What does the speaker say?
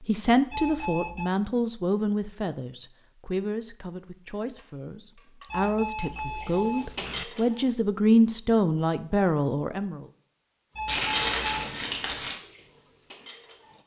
He sent to the fort mantles woven with feathers, quivers covered with choice furs, arrows tipped with gold, wedges of a green stone like beryl or emerald.